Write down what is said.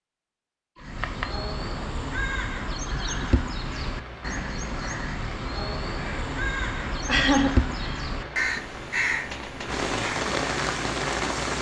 (no speech)